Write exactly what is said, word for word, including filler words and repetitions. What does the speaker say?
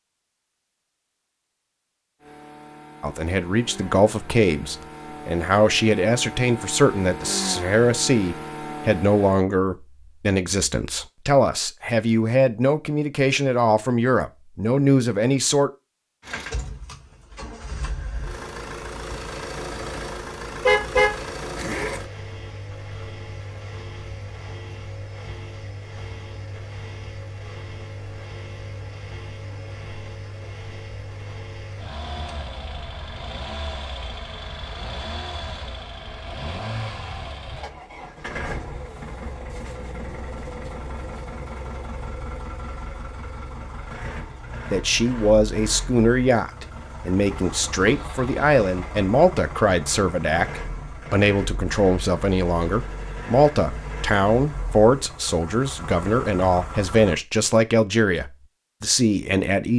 and had reached the Gulf of Cabes, and how she had ascertained for certain that the Sahara Sea had no longer in existence. Tell us, have you had no communication at all from Europe? No news of any sort? That she was a schooner yacht, and making straight for the island. And Malta, cried Servadac, unable to control himself any longer. Malta, town, forts, soldiers, governor, and all, has vanished, just like Algeria. The sea, and at each